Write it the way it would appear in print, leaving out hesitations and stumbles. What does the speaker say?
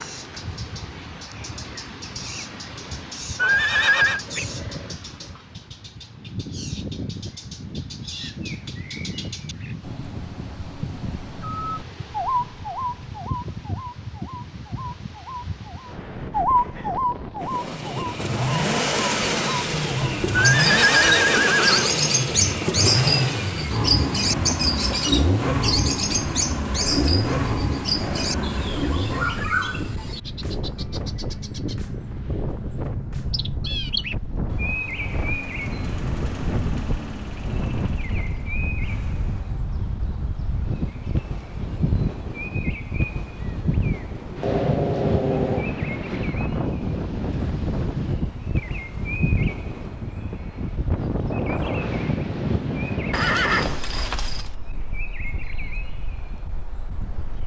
(no speech)